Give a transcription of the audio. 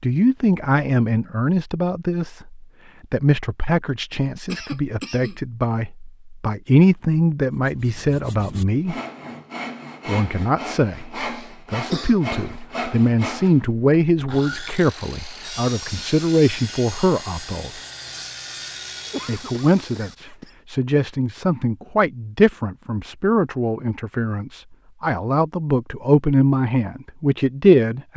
Do you think I am in earnest about this? That Mr. Packard's chances could be affected by anything that might be said about me? One cannot say. Thus appealed to, the man seemed to weigh his words carefully, out of consideration for her, I thought. A coincidence suggesting something quite different from spiritual interference. I allowed the book to open in my hand, which it did